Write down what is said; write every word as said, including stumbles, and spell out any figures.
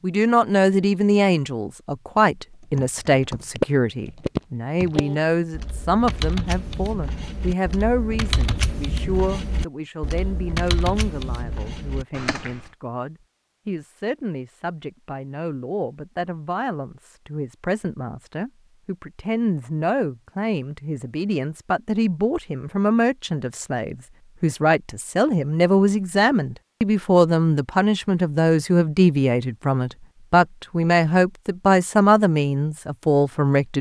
We do not know that even the angels are quite in a state of security. Nay, we know that some of them have fallen. We have no reason to be sure that we shall then be no longer liable to offend against God. He is certainly subject by no law but that of violence to his present master, who pretends no claim to his obedience but that he bought him from a merchant of slaves, whose right to sell him never was examined. Before them the punishment of those who have deviated from it. But we may hope that by some other means a fall from rectitude